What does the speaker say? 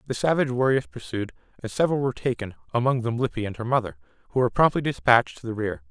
The savage warriors pursued, and several were taken, among them Lippy and her mother, who were promptly dispatched to the rear.